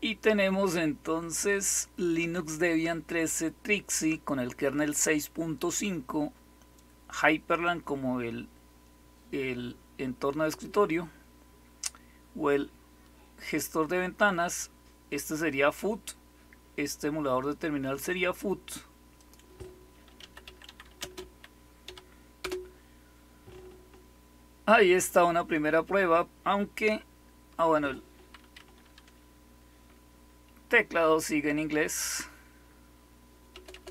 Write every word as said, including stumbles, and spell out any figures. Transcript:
Y tenemos entonces Linux Debian trece Trixie con el kernel seis punto cinco, Hyprland como el, el entorno de escritorio o el gestor de ventanas. Este sería F U T, este emulador de terminal sería F U T. Ahí está una primera prueba, aunque, ah bueno, el teclado sigue en inglés.